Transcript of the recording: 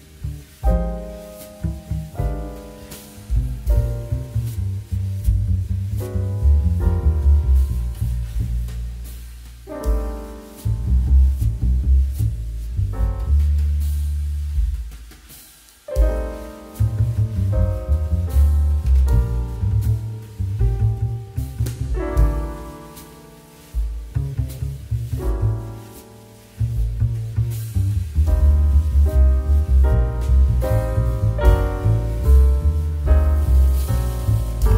(no speech)